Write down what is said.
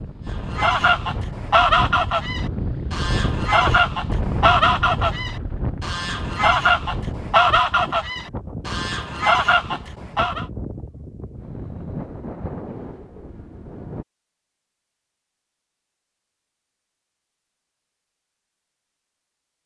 (no speech)